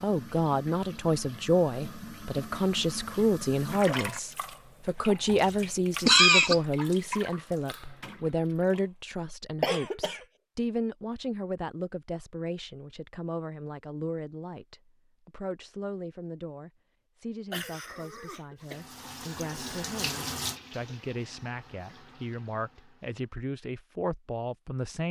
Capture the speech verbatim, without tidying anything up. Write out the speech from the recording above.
Oh God, not a choice of joy, but of conscious cruelty and hardness. For could she ever cease to see before her Lucy and Philip, with their murdered trust and hopes? Stephen, watching her with that look of desperation which had come over him like a lurid light, approached slowly from the door, seated himself close beside her, and grasped her hand. "I can get a smack at," he remarked, as he produced a fourth ball from the same